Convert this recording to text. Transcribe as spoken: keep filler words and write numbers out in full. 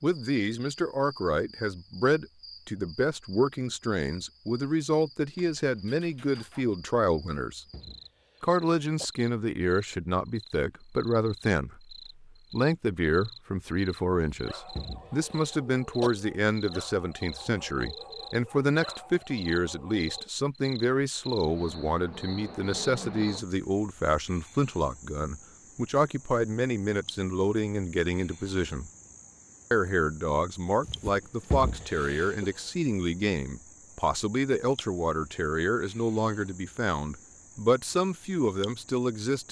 With these, Mister Arkwright has bred to the best working strains, with the result that he has had many good field trial winners. Cartilage and skin of the ear should not be thick, but rather thin. Length of ear from three to four inches. This must have been towards the end of the seventeenth century, and for the next fifty years at least, something very slow was wanted to meet the necessities of the old-fashioned flintlock gun, which occupied many minutes in loading and getting into position. Fair-haired dogs marked like the fox terrier and exceedingly game. Possibly the Elterwater Terrier is no longer to be found, but some few of them still exist